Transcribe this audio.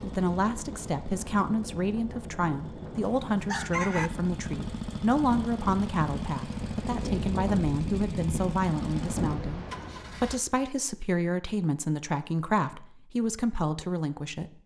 With an elastic step, his countenance radiant of triumph, the old hunter strode away from the tree, no longer upon the cattle path, but that taken by the man who had been so violently dismounted. But despite his superior attainments in the tracking craft, he was compelled to relinquish it.